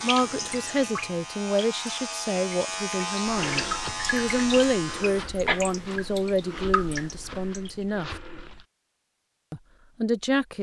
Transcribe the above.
Margaret was hesitating whether she should say what was in her mind. She was unwilling to irritate one who was already gloomy and despondent enough. And a jacket